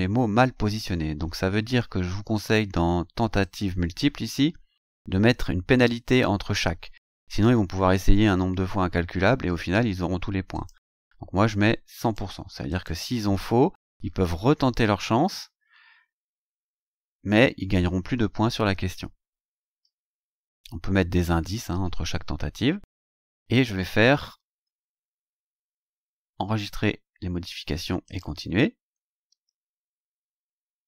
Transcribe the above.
les mots mal positionnés. Donc ça veut dire que je vous conseille dans tentatives multiples ici, de mettre une pénalité entre chaque. Sinon ils vont pouvoir essayer un nombre de fois incalculable et au final ils auront tous les points. Donc moi je mets 100%. Ça veut dire que s'ils ont faux, ils peuvent retenter leur chance, mais ils gagneront plus de points sur la question. On peut mettre des indices entre chaque tentative. Et je vais faire enregistrer les modifications et continuer.